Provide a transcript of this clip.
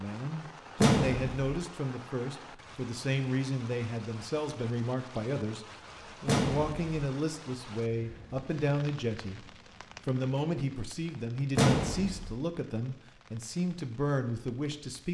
man, they had noticed from the first, for the same reason they had themselves been remarked by others, was walking in a listless way up and down the jetty. From the moment he perceived them, he did not cease to look at them, and seemed to burn with the wish to speak